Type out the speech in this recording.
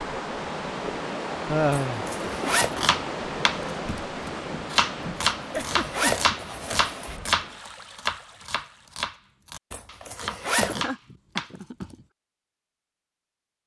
(no speech)